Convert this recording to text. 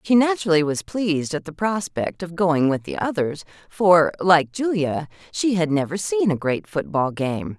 He naturally was pleased at the prospect of going with the others, for, like Julia, she had never seen a great football game.